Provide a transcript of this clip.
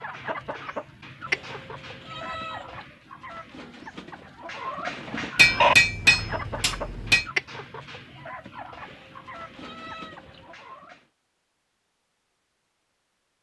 (no speech)